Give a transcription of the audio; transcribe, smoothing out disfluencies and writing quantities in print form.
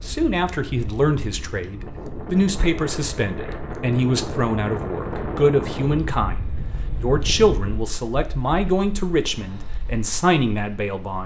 Soon after he had learned his trade, the newspaper suspended, and he was thrown out of work. Good of humankind, your children will select my going to Richmond and signing that bail bond.